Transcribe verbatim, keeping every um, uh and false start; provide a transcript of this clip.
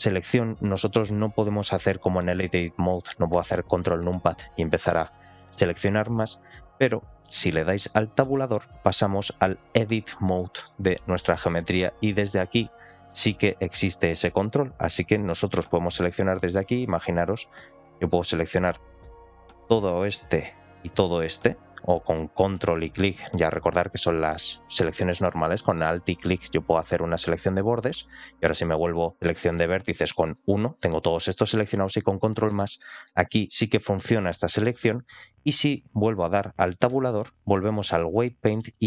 selección nosotros no podemos hacer como en el Edit Mode, no puedo hacer control numpad y empezar a seleccionar más, pero si le dais al tabulador pasamos al Edit Mode de nuestra geometría y desde aquí sí que existe ese control, así que nosotros podemos seleccionar desde aquí. Imaginaros, yo puedo seleccionar todo este y todo este, o con control y clic, ya recordar que son las selecciones normales, con alt y clic yo puedo hacer una selección de bordes, y ahora si me vuelvo selección de vértices con uno, tengo todos estos seleccionados, y con control más aquí sí que funciona esta selección. Y si vuelvo a dar al tabulador, volvemos al Weight Paint y